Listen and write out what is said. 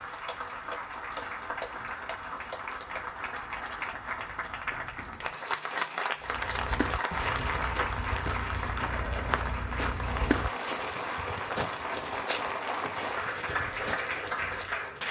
(no speech)